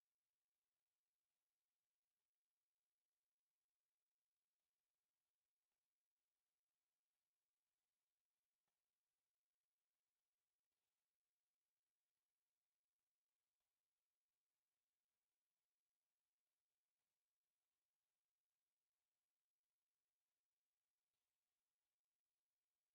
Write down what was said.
(no speech)